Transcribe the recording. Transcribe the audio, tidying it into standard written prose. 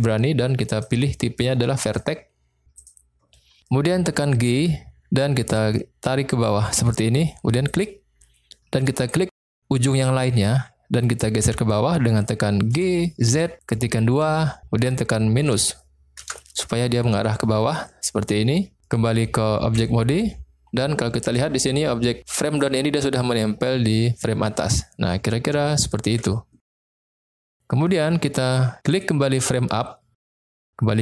berani dan kita pilih tipenya adalah vertex. Kemudian tekan G dan kita tarik ke bawah seperti ini. Kemudian klik dan kita klik ujung yang lainnya dan kita geser ke bawah dengan tekan G, Z, ketikkan 2, kemudian tekan minus supaya dia mengarah ke bawah seperti ini. Kembali ke objek mode dan kalau kita lihat di sini objek frame down ini dia sudah menempel di frame atas. Nah, kira-kira seperti itu. Kemudian kita klik kembali frame up. Kembali